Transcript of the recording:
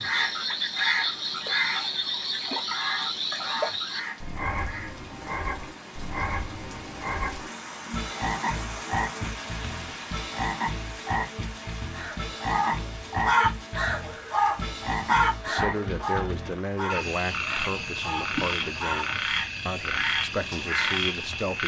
Consider that there was denoted a lack of purpose on the part of the game. Expecting to see the stealthy